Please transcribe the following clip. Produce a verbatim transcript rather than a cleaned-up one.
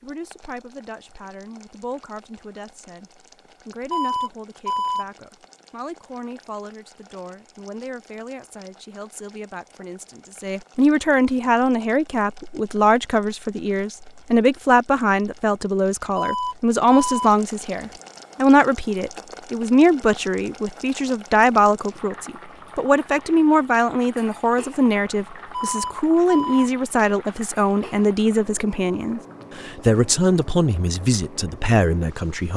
He produced a pipe of the Dutch pattern with the bowl carved into a death's head, and great enough to hold a cake of tobacco. Molly Corney followed her to the door, and when they were fairly outside, she held Sylvia back for an instant to say, when he returned, he had on a hairy cap with large covers for the ears, and a big flap behind that fell to below his collar, and was almost as long as his hair. I will not repeat it. It was mere butchery, with features of diabolical cruelty. But what affected me more violently than the horrors of the narrative was his cool and easy recital of his own and the deeds of his companions. There returned upon him his visit to the pair in their country home.